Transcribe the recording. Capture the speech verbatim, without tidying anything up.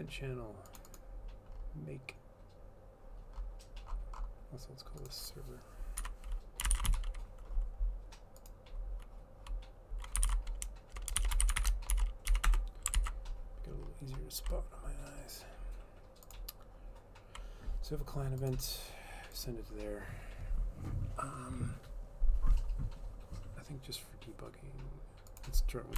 channel make. Also, let's call this server. Get a little easier to spot on my eyes. So, if a client event, send it to there. Um, I think just for debugging, let's start with